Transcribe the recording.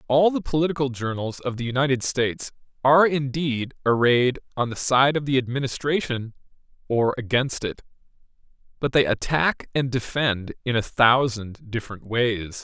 All the political journals of the United States are indeed arrayed on the side of the administration or against it, but they attack and defend in 1,000 different ways.